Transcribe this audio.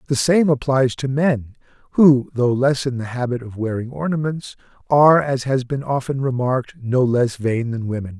The same applies to men, who, though less in the habit of wearing ornaments, are, as has been often remarked, no less vain than women.